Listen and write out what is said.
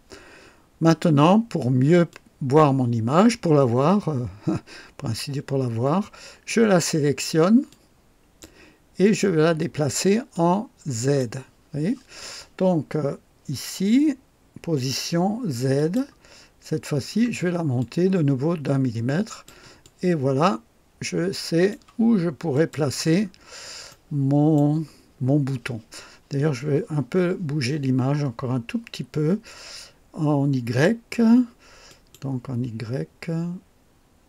Maintenant, pour mieux voir mon image, pour la voir, pour ainsi dire pour la voir, je la sélectionne et je vais la déplacer en Z. Vous voyez? Donc ici, position Z, cette fois-ci, je vais la monter de nouveau d'1 millimètre et voilà, je sais où je pourrais placer mon bouton. D'ailleurs, je vais un peu bouger l'image encore un tout petit peu en Y. Donc en Y,